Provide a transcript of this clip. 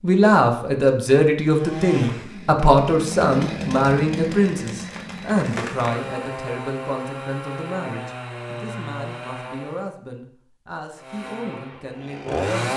We laugh at the absurdity of the thing, a potter's son marrying a princess, and we cry at the terrible consequence of the marriage. This man must be your husband, as he only can make